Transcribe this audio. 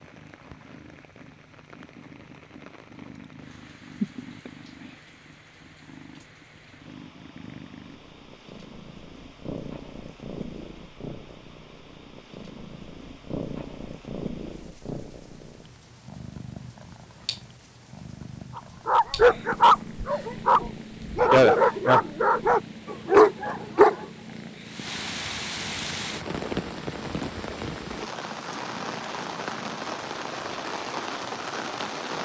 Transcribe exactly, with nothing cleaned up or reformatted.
Gel. Gel.